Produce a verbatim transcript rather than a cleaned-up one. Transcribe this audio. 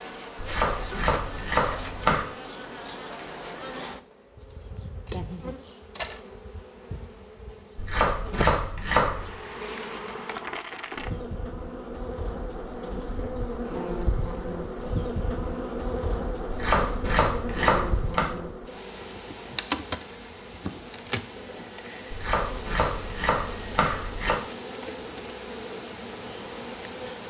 (no speech)